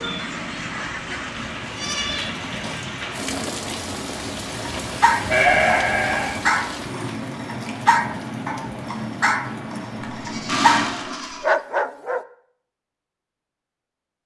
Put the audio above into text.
(no speech)